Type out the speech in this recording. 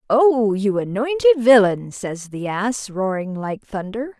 "Oh, you anointed villain," says the ass, roaring like thunder.